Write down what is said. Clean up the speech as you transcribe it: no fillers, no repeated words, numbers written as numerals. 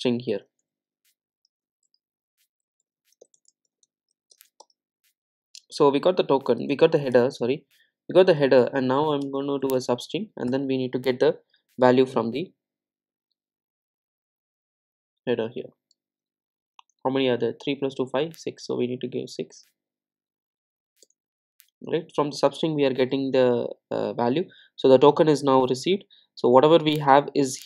string here. So we got the token, we got the header, and now I'm going to do a substring, and then we need to get the value from the header here. How many are there? 3 plus 2, 5, 6. So we need to give 6. Right, from the substring we are getting the value. So the token is now received. So whatever we have is